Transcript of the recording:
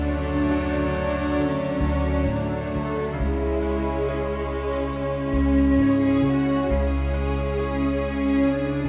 (no speech)